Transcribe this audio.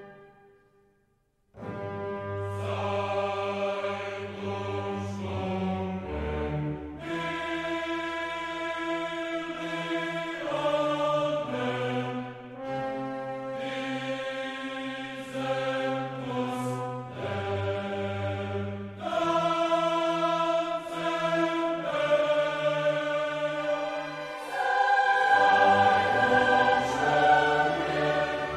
(no speech)